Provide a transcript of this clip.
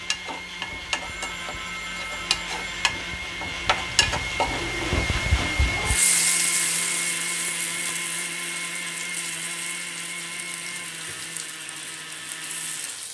(no speech)